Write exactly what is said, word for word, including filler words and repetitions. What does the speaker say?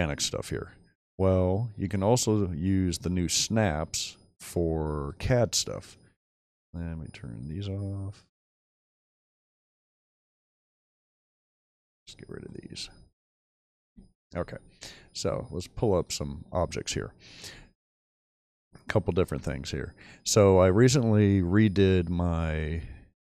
mechanic stuff here? Well, you can also use the new snaps for C A D stuff. Let me turn these off. Let's get rid of these. Okay, so let's pull up some objects here. A couple different things here. So I recently redid my